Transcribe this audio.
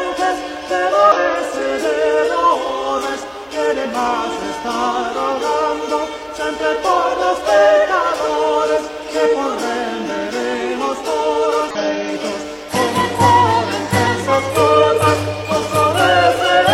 (no speech)